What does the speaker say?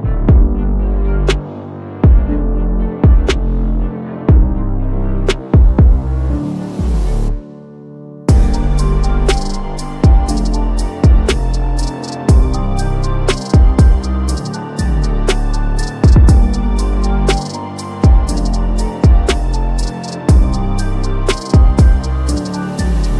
(no speech)